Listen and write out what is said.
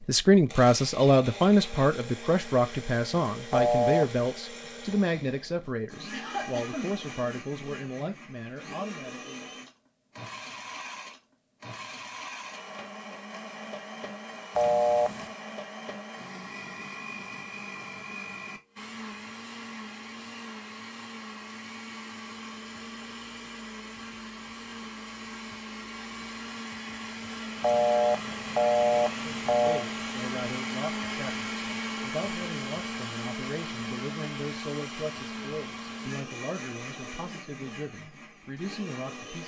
The screening process allowed the finest part of the crushed rock to pass on, by conveyor belts, to the magnetic separators, while the coarser particles were in like manner automatically... without having watched them in operation delivering those solar fluxes to blades, unlike the larger ones were positively driven, reducing the rock to pieces.